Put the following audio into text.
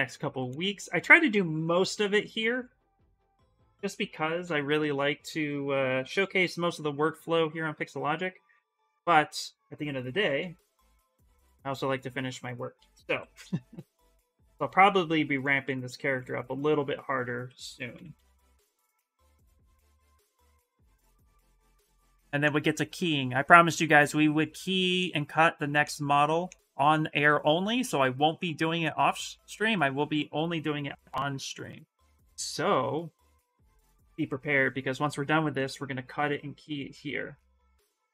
next couple of weeks. I try to do most of it here, just because I really like to showcase most of the workflow here on Pixelogic. But at the end of the day, I also like to finish my work. So I'll probably be ramping this character up a little bit harder soon. And then we get to keying. I promised you guys we would key and cut the next model on air only, so I won't be doing it off stream. I will be only doing it on stream. So be prepared, because once we're done with this, we're going to cut it and key it here.